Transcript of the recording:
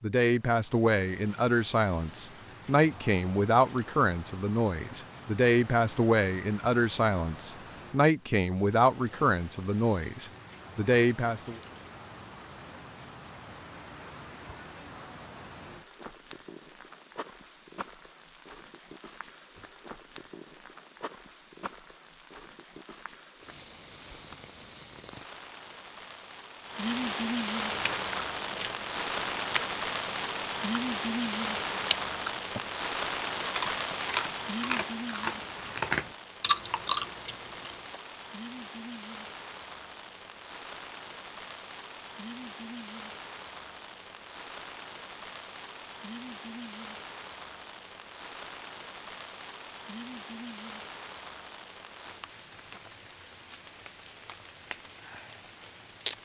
The day passed away in utter silence. Night came without recurrence of the noise. The day passed away in utter silence. Night came without recurrence of the noise. The day passed away.